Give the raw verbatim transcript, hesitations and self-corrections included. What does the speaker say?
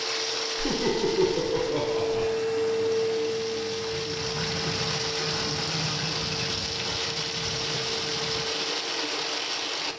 (no speech)